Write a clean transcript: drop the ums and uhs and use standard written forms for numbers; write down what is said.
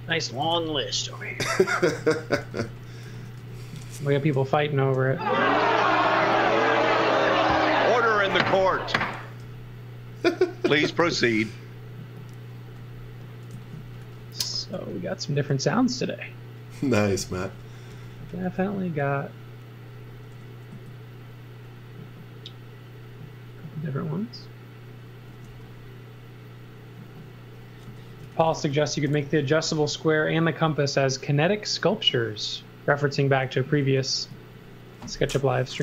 Nice long list over here. We have people fighting over it. Order in the court. Please proceed. So we got some different sounds today. Nice, Matt. Definitely got different ones. Paul suggests you could make the adjustable square and the compass as kinetic sculptures, referencing back to a previous SketchUp live stream.